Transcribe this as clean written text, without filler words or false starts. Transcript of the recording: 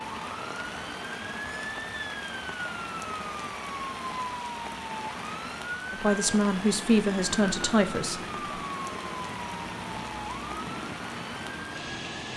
By this man whose fever has turned to typhus.